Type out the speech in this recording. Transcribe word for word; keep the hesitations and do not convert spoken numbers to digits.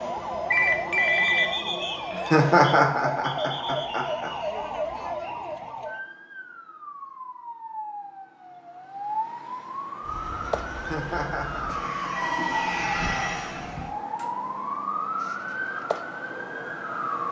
(no speech)